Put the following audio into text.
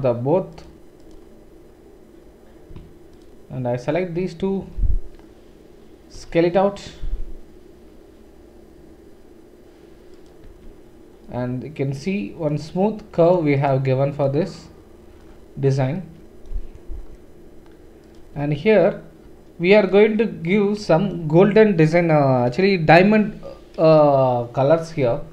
the both, and I select these two, scale it out, and you can see one smooth curve we have given for this design. And here we are going to give some golden design, actually diamond colors here.